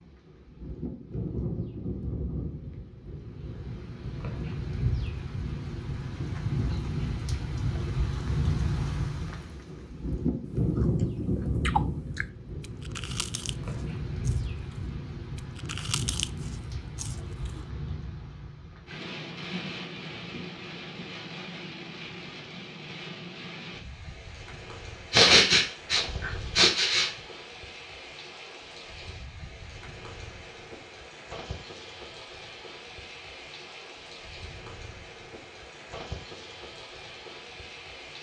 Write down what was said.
(no speech)